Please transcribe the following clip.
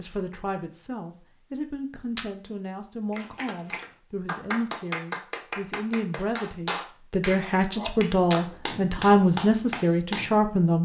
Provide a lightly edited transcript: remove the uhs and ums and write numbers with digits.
As for the tribe itself, it had been content to announce to Montcalm, through his emissaries, with Indian brevity, that their hatchets were dull and time was necessary to sharpen them.